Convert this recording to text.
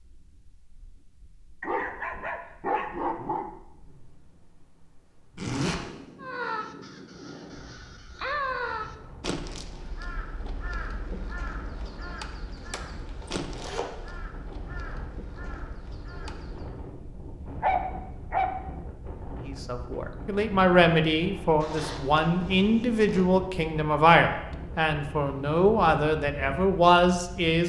Of war. Calculate my remedy for this one individual kingdom of Ireland, and for no other that ever was, is,